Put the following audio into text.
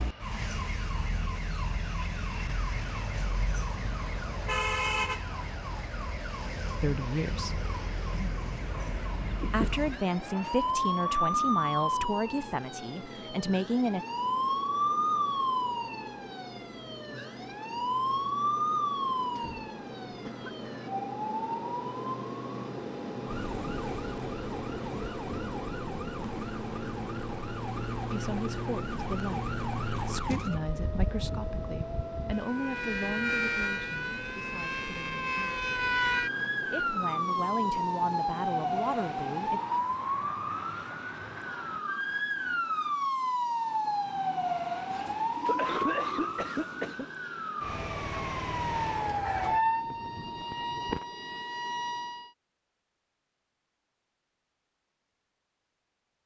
30 years. After advancing 15 or 20 miles toward Yosemite and making an on his fork to the left, scrutinize it microscopically, and only after long deliberation decide to put it in his mouth. If when Wellington won the Battle of Waterloo,